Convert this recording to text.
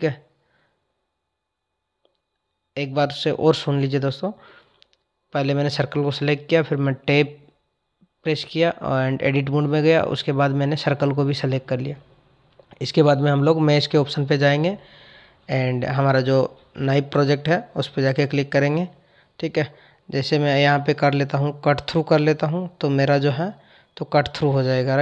ठीक है, एक बार से और सुन लीजिए दोस्तों। पहले मैंने सर्कल को सेलेक्ट किया, फिर मैं टैब प्रेस किया एंड एडिट मोड में गया, उसके बाद मैंने सर्कल को भी सेलेक्ट कर लिया। इसके बाद में हम लोग मैश के ऑप्शन पे जाएंगे एंड हमारा जो नाइफ प्रोजेक्ट है उस पर जाके क्लिक करेंगे। ठीक है, जैसे मैं यहाँ पे कर लेता हूँ, कट थ्रू कर लेता हूँ, तो मेरा जो है तो कट थ्रू हो जाएगा।